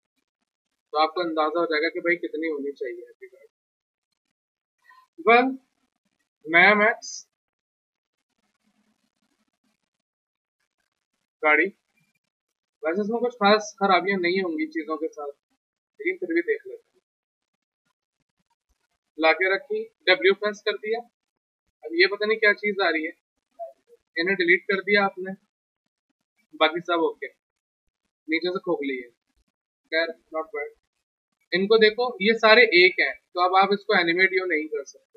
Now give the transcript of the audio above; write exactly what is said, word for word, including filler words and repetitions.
तो आपको अंदाजा हो जाएगा कि भाई कितनी होनी चाहिए AP card. Well ma'am x गाड़ी, वैसे इसमें कुछ खास खराबियां नहीं होंगी चीजों के साथ, लेकिन फिर भी देख लेते हैं। लाके रखी, डब्ल्यू प्रेस कर दिया, अब ये पता नहीं क्या चीज आ रही है, इन्हें डिलीट कर दिया आपने, बाकी सब ओके, नीचे से खोखली है, खैर नॉट बैड। इनको देखो ये सारे एक हैं, तो अब आप इसको एनिमेट यो नहीं कर सकते,